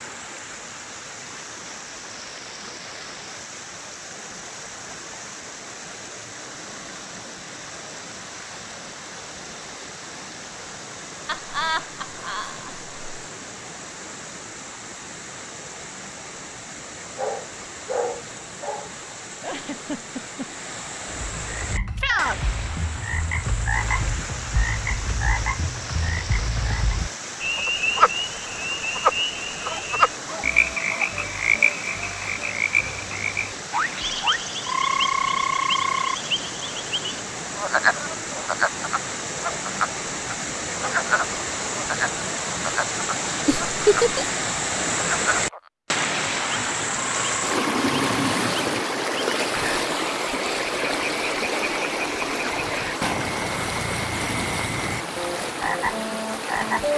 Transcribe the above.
(no speech)